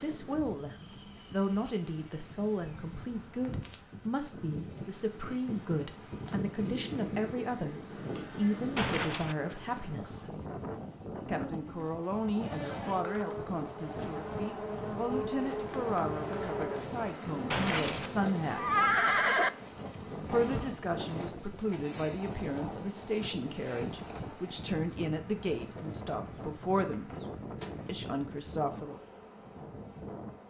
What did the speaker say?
This will, then, though not indeed the sole and complete good, must be the supreme good and the condition of every other, even of the desire of happiness. Captain Coroloni and her father helped Constance to her feet, while Lieutenant Ferraro recovered a side comb and a red sun hat. Further discussion was precluded by the appearance of a station carriage, which turned in at the gate and stopped before them. Jean Christophe.